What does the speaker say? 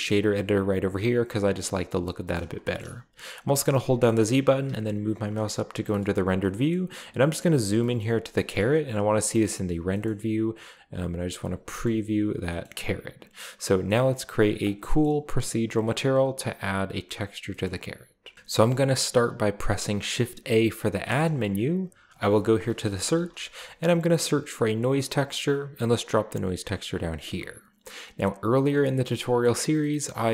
shader editor right over here because I just like the look of that a bit better. I'm also going to hold down the Z button and then move my mouse up to go into the rendered view. And I'm just going to zoom in here to the caret, and I want to see this in the rendered view. And I just want to preview that caret. So now let's create a cool procedural material to add a texture to the caret. So I'm going to start by pressing Shift A for the add menu. I will go here to the search, and I'm going to search for a noise texture, and let's drop the noise texture down here. Now, earlier in the tutorial series, I